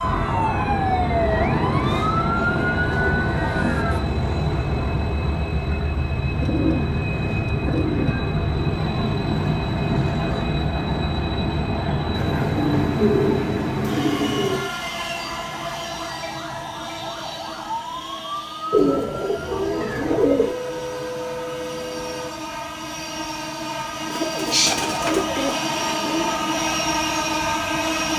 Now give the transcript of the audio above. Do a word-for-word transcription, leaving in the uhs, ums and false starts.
(no speech)